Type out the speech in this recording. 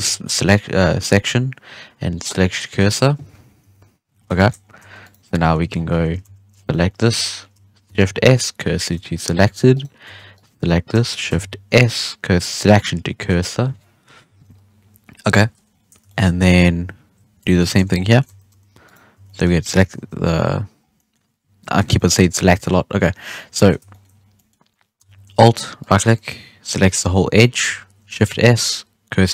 section and select cursor. Okay, so now we can go select this, Shift S, cursor to selected, select this, Shift S, selection to cursor. Okay, and then do the same thing here. So we get select the, I keep on saying select a lot. Okay, so Alt, right click, selects the whole edge, Shift S,